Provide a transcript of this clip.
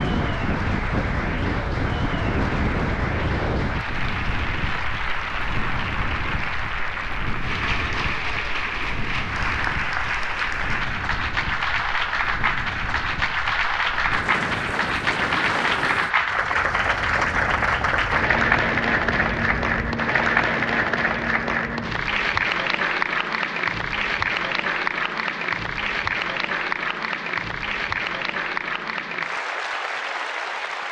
(no speech)